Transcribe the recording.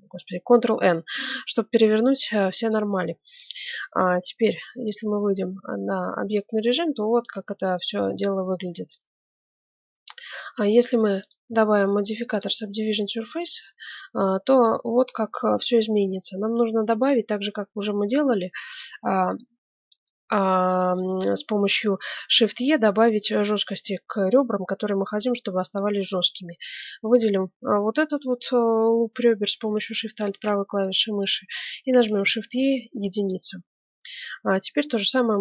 господи, Ctrl-N, чтобы перевернуть все аномалии. Теперь, если мы выйдем на объектный режим, то вот как это все дело выглядит. Если мы добавим модификатор Subdivision Surface, то вот как все изменится. Нам нужно добавить, так же как уже мы делали, с помощью Shift-E добавить жесткости к ребрам, которые мы хотим, чтобы оставались жесткими. Выделим вот этот вот луп ребер с помощью Shift-Alt правой клавиши мыши и нажмем Shift-E единицу. Теперь то же самое